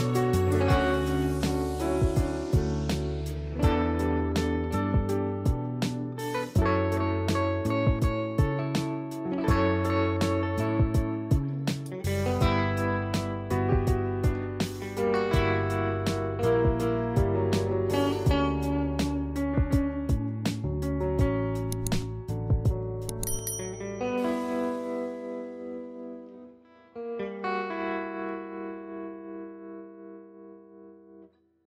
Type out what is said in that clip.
(no speech)